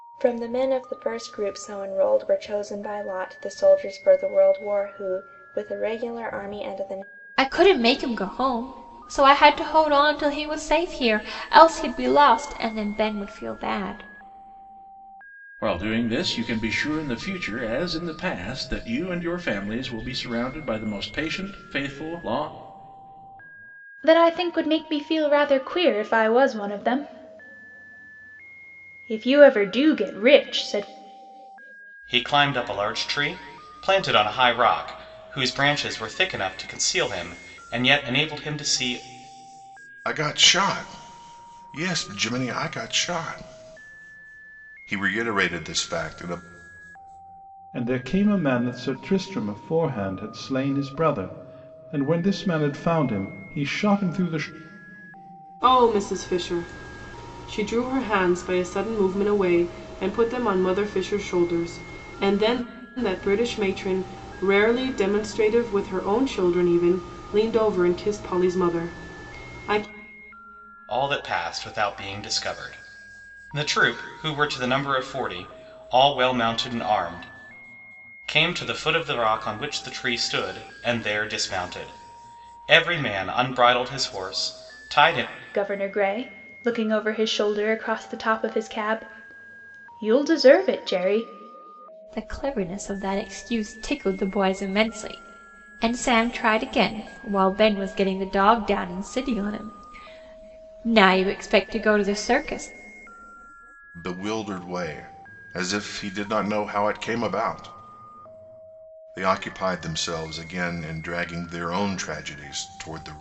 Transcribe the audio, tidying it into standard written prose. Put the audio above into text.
From the men of the first group so enrolled were chosen by lot the soldiers for the World War who, with a regular army and the I couldn't make him go home, so I had to hold on till he was safe here, else he'd be lost, and then Ben would feel bad. While doing this, you can be sure in the future, as in the past, that you and your families will be surrounded by the most patient, faithful, that I think would make me feel rather queer if I was one of them. If you ever do get rich, said He climbed up a large tree, planted on a high rock, whose branches were thick enough to conceal him, and yet enabled him to see. I got shot. Yes, Jiminy, I got shot. He reiterated this fact in a And there came a man that Sir Tristram aforehand had slain his brother, and when this man had found him, he shot him through the Oh, Mrs. Fisher. She drew her hands by a sudden movement away and put them on Mother Fisher's shoulders, and then that British matron, rarely demonstrative with her own children even, leaned over and kissed Polly's mother. All that passed without being discovered. The troop, who were to the number of 40, all well mounted and armed, came to the foot of the rock on which the tree stood, and there dismounted. Every man unbridled his horse, tied him. Governor Gray, looking over his shoulder across the top of his cab. You'll deserve it, Jerry. The cleverness of that excuse tickled the boys immensely, and Sam tried again, while Ben was getting the dog down and sitting on him. Now you expect to go to the circus. Bewildered way, as if he did not know how it came about. They occupied themselves again in dragging their own tragedies toward the